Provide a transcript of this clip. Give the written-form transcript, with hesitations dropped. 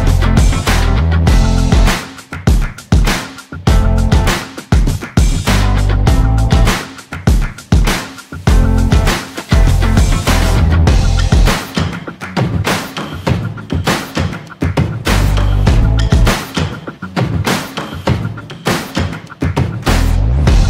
(no speech)